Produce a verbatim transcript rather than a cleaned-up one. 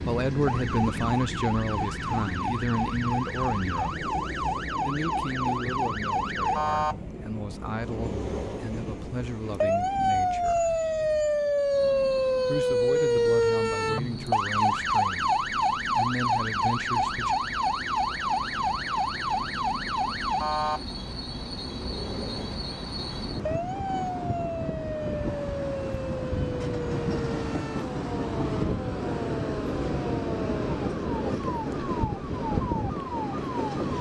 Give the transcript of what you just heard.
While Edward had been the finest general of his time, either in England or in Europe, the new king knew little of military art and was idle and of a pleasure-loving nature. Bruce avoided the bloodhound by wading through a running stream, and then had adventures which